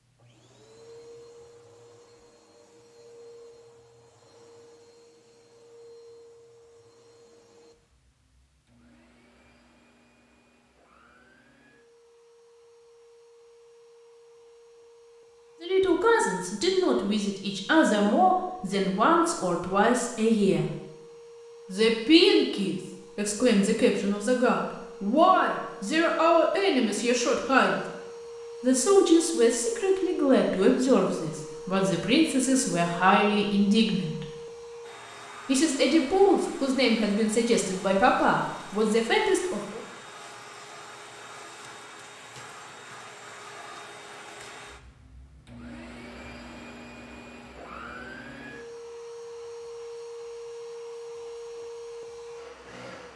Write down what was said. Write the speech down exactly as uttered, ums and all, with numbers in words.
The little cousins did not visit each other more than once or twice a year. "The Pinkies!" exclaimed the captain of the guard. "Why, they're our enemies, you should hide!" The soldiers were secretly glad to observe this, but the princesses were highly indignant. Missus Eddie Pauls, whose name had been suggested by Papa, was the fattest of all.